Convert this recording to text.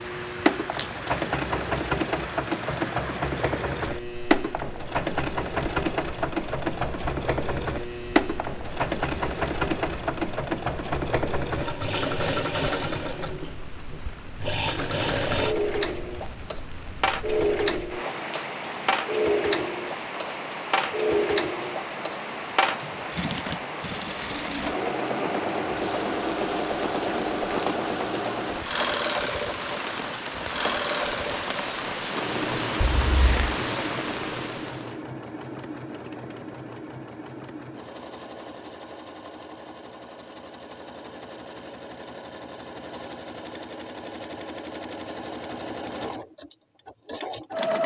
(no speech)